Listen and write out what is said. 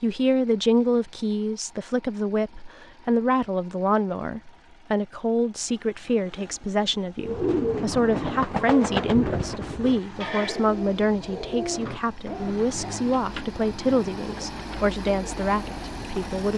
You hear the jingle of keys, the flick of the whip, and the rattle of the lawnmower, and a cold, secret fear takes possession of you, a sort of half-frenzied impulse to flee before smug modernity takes you captive and whisks you off to play tiddledywinks or to dance the racket, people would